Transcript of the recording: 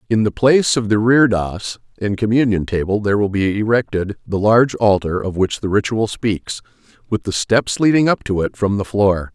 In the place of the reredos and communion table, there will be erected the large altar of which the ritual speaks, with the steps leading up to it from the floor.